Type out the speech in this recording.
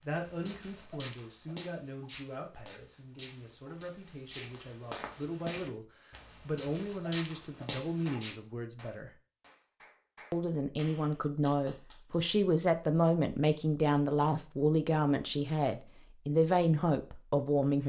That uncouth Poindexter soon got known throughout Paris and gave me a sort of reputation which I lost little by little, but only when I understood the double meanings of words better. Older than anyone could know, for she was at the moment making down the last woolly garment she had, in the vain hope of warming